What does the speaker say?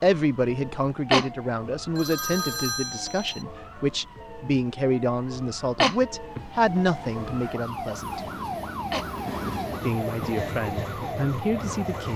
Everybody had congregated around us and was attentive to the discussion, which, being carried on as an assault of wit, had nothing to make it unpleasant. King, my dear friend, I'm here to see the king